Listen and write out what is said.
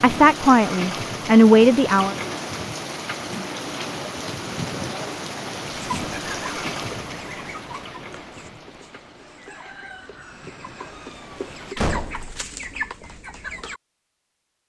I sat quietly and awaited the hour.